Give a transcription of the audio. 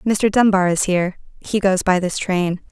Mr. Dunbar is here. He goes by this train.